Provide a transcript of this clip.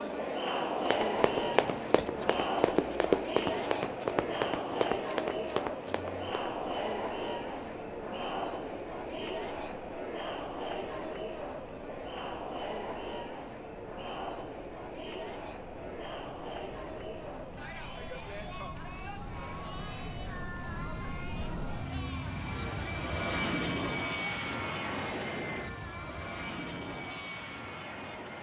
(no speech)